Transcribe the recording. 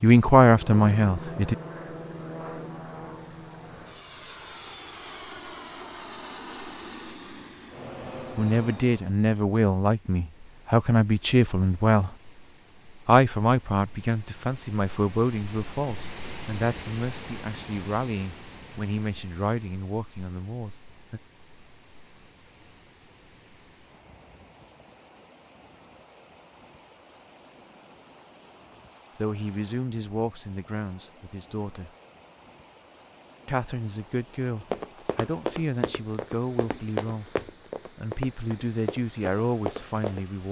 You inquire after my health. Who never did and never will like me. How can I be cheerful and well? I, for my part, began to fancy my forebodings were false, and that he must be actually rallying when he mentioned riding and walking on the moors. Though he resumed his walks in the grounds with his daughter. Catherine is a good girl. I don't fear that she will go wilfully wrong, and people who do their duty are always finally rewarded.